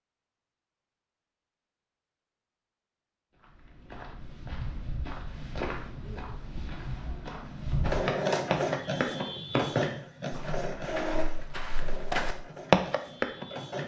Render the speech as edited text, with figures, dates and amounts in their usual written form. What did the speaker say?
(no speech)